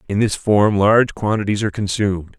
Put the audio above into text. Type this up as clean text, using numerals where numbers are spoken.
In this form, large quantities are consumed.